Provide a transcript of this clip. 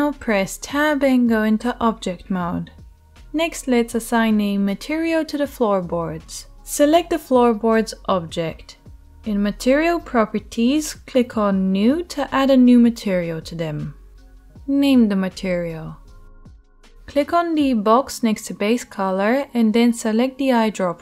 Now press Tab and go into object mode. Next, let's assign a material to the floorboards. Select the floorboards object. In Material Properties, click on New to add a new material to them. Name the material. Click on the box next to base color and then select the eyedropper